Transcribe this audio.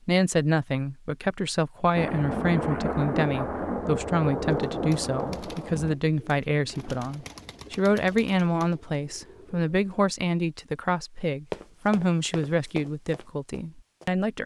Nan said nothing, but kept herself quiet and refrained from tickling Demi, though strongly tempted to do so, because of the dignified airs he put on. She rode every animal on the place, from the big horse Andy to the cross pig, from whom she was rescued with difficulty. I'd like to